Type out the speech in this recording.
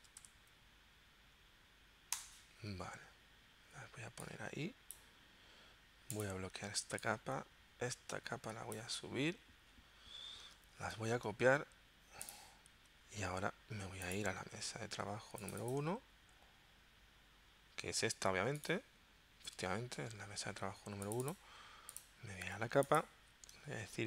Vale, las voy a poner ahí. Voy a bloquear esta capa la voy a subir, las voy a copiar y ahora me voy a ir a la mesa de trabajo número 1, que es esta obviamente, efectivamente es la mesa de trabajo número 1. Me voy a la capa, voy a decir